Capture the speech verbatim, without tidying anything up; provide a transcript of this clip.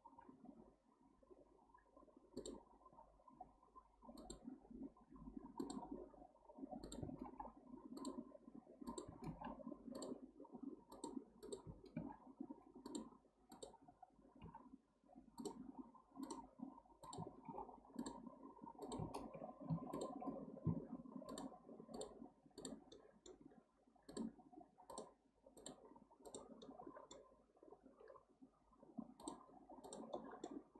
(no speech)